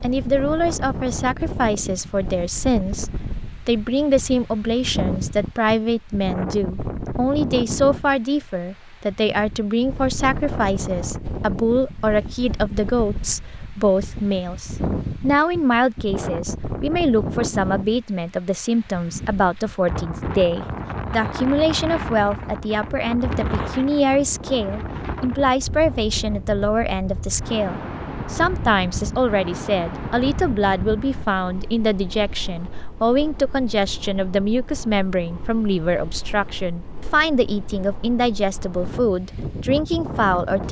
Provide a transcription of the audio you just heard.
And if the rulers offer sacrifices for their sins, they bring the same oblations that private men do. Only they so far differ that they are to bring for sacrifices a bull or a kid of the goats, both males. Now in mild cases, we may look for some abatement of the symptoms about the 14th day. The accumulation of wealth at the upper end of the pecuniary scale implies privation at the lower end of the scale. Sometimes, as already said, a little blood will be found in the dejection owing to congestion of the mucous membrane from liver obstruction. Find the eating of indigestible food, drinking foul or